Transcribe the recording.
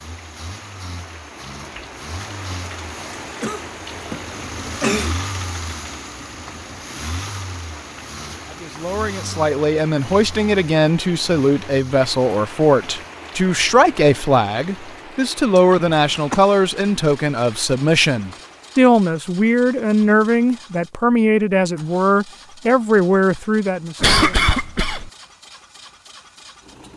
Just lowering it slightly and then hoisting it again to salute a vessel or fort. To strike a flag is to lower the national colors in token of submission. Stillness, weird, unnerving, that permeated, as it were, everywhere through that mysterious...